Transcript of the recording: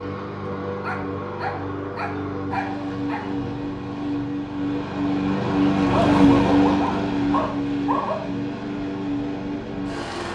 (no speech)